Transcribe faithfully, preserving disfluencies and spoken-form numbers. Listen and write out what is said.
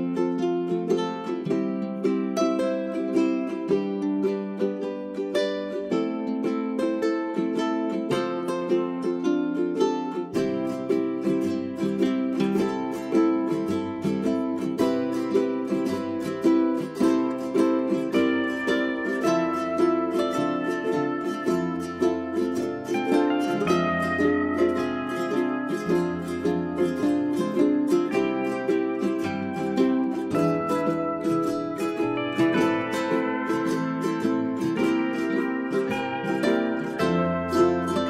(no speech)